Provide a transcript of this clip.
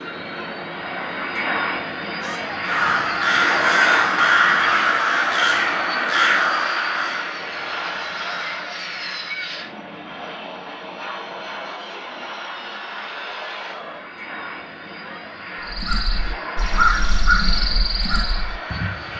(no speech)